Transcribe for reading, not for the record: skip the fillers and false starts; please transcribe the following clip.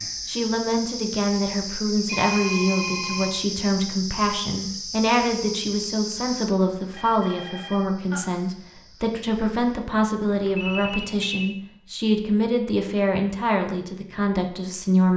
She lamented again that her prudence had ever yielded to what she termed compassion, and added that she was so sensible of the folly of her former consent, that to prevent the possibility of a repetition, she had committed the affair entirely to the conduct of Signor